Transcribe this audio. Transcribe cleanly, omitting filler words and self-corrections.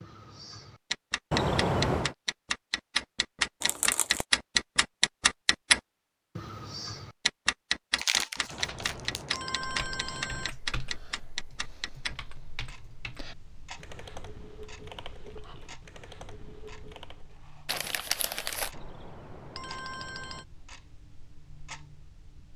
(no speech)